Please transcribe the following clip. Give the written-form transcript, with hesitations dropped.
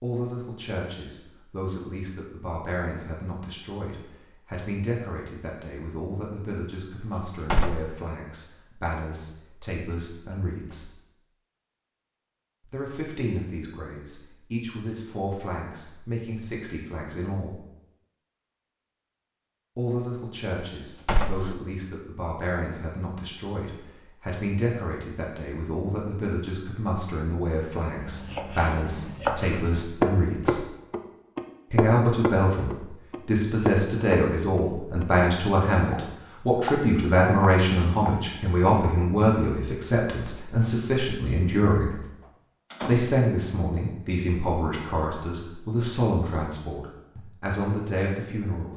All the little churches, those at least that the barbarians had not destroyed, had been decorated that day with all that the villagers could muster in the way of flags, banners, tapers, and wreaths. There are 15 of these graves, each with its 4 flags, making 60 flags in all. All the little churches, those at least that the barbarians had not destroyed, had been decorated that day with all that the villagers could muster in the way of flags, banners, tapers, and wreaths. King Albert of Belgium, dispossessed today of his all and banished to a hamlet, what tribute of admiration and homage can we offer him worthy of his acceptance and sufficiently enduring? They sang this morning, these impoverished choristers, with a solemn transport, as on the day of the funeral